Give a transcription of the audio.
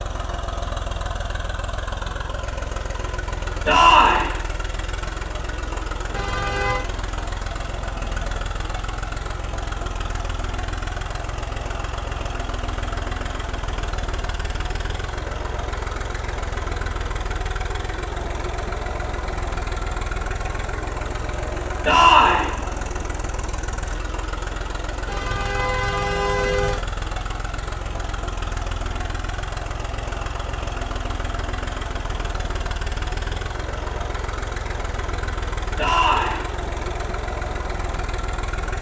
Die! Die!